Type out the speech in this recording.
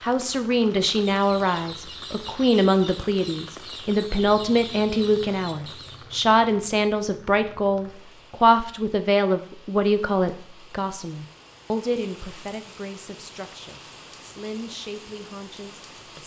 How serene does she now arise, a queen among the Pleiades, in the penultimate antelucan hour, shod in sandals of bright gold, coiffed with a veil of gossamer, molded in prophetic grace of structure, slim, shapely haunches, a